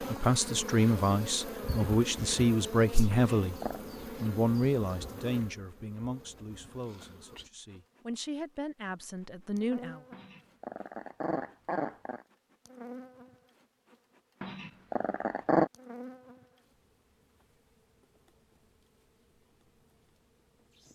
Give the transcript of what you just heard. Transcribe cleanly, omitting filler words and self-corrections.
We passed a stream of ice over which the sea was breaking heavily, and one realised the danger of being amongst loose floes in such a sea. When she had been absent at the noon hour,